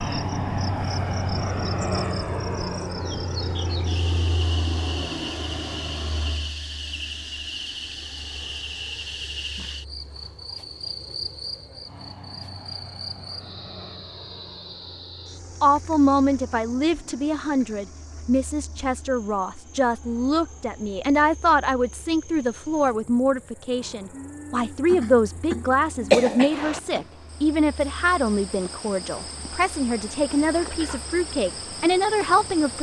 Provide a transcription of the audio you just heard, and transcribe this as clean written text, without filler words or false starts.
Awful moment if I lived to be 100. Mrs. Chester Ross just looked at me, and I thought I would sink through the floor with mortification. Why, 3 of those big glasses would have made her sick, even if it had only been cordial. Pressing her to take another piece of fruitcake and another helping of